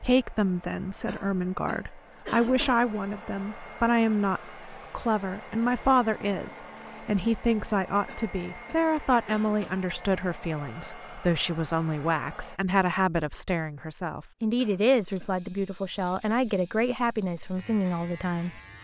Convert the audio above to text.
"Take them, then," said Ermengarde. "I wish I wanted them, but I am not clever, and my father is, and he thinks I ought to be." Sarah thought Emily understood her feelings, though she was only wax, and had a habit of staring herself. "Indeed it is," replied the beautiful shell, "and I get a great happiness from singing all the time."